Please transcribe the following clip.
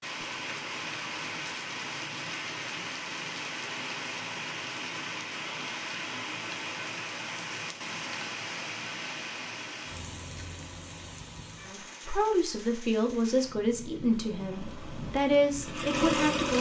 Produce of the field was as good as eaten to him. That is, it would have to go